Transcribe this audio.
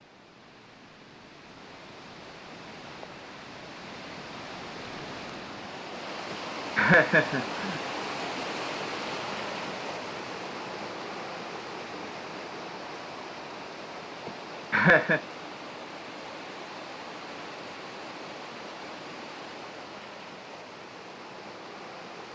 (no speech)